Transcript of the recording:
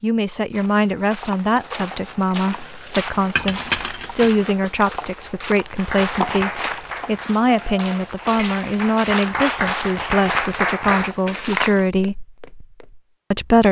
"You may set your mind at rest on that subject, mamma," said Constance, still using her chopsticks with great complacency. "It's my opinion that the farmer is not in existence who is blessed with such a conjugal futurity." "Much better